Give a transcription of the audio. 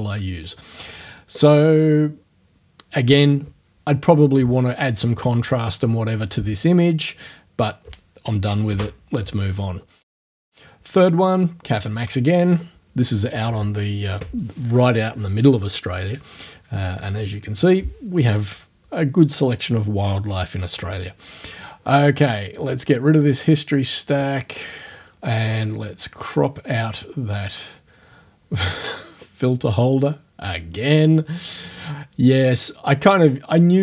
I use. So again, I'd probably want to add some contrast and whatever to this image, but I'm done with it. Let's move on. Third one, Cath and Max again. This is out on the right out in the middle of Australia, and as you can see, we have a good selection of wildlife in Australia. Okay, let's get rid of this history stack and let's crop out that filter holder again. Yes, I knew